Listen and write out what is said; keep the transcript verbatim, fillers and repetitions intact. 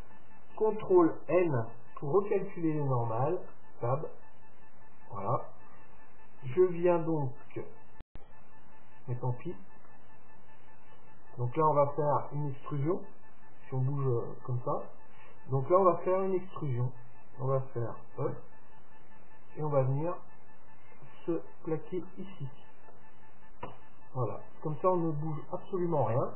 contrôle N pour recalculer les normales, tab, voilà. Je viens donc, mais tant pis, donc là on va faire une extrusion, si on bouge comme ça, donc là on va faire une extrusion, on va faire hop, et on va venir se plaquer ici, voilà, comme ça on ne bouge absolument rien.